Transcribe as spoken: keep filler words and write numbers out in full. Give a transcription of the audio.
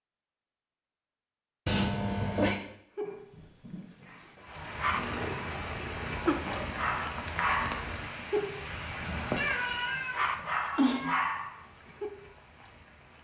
(no speech)